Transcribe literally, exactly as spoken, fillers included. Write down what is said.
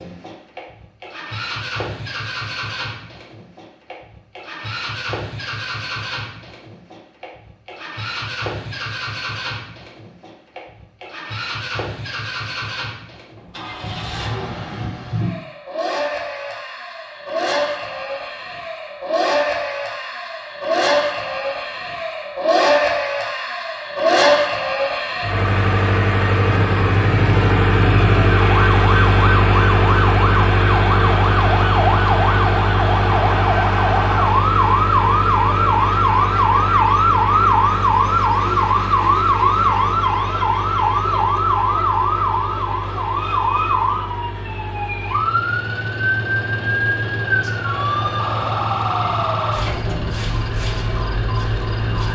(no speech)